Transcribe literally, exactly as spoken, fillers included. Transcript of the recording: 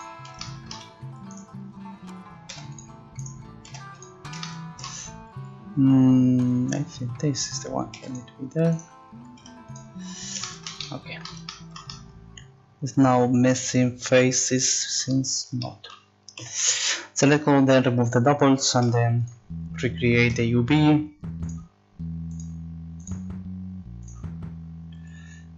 Mm, I think this is the one that needs to be there. Okay. It's now missing faces since not. Select all, then remove the doubles and then recreate the U V.